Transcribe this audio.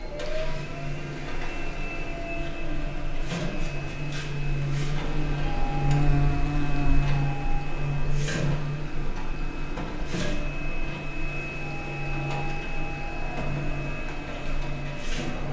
(no speech)